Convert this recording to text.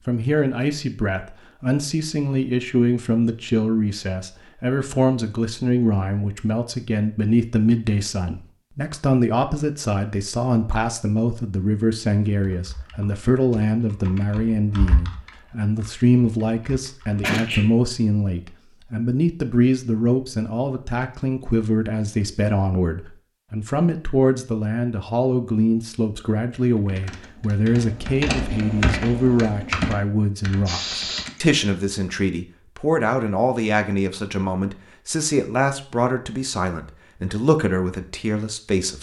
From here an icy breath, unceasingly issuing from the chill recess, ever forms a glistening rime which melts again beneath the midday sun. Next on the opposite side they saw and passed the mouth of the river Sangarius, and the fertile land of the Mariandyni, and the stream of Lycus, and the Anthemosian lake. And beneath the breeze the ropes and all the tackling quivered as they sped onward. And from it towards the land a hollow glen slopes gradually away, where there is a cave of Hades overarched by woods and rocks. Petition of this entreaty, poured out in all the agony of such a moment, Sissy at last brought her to be silent, and to look at her with a tearless face of